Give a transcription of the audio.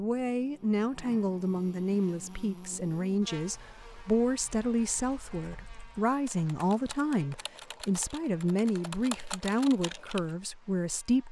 The way, now tangled among the nameless peaks and ranges, bore steadily southward, rising all the time, in spite of many brief downward curves where a steep